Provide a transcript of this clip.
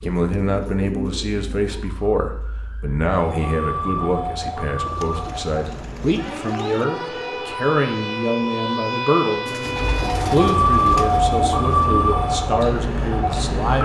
Gimlet had not been able to see his face before, but now he had a good look as he passed close beside him. Leaped from the earth, carrying the young man by the girdle, and flew through the air so swiftly that the stars appeared to slide